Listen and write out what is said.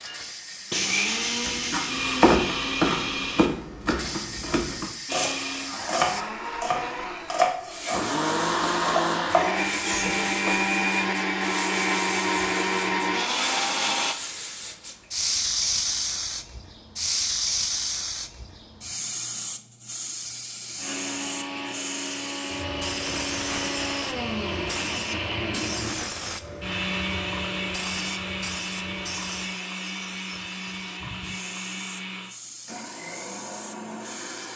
(no speech)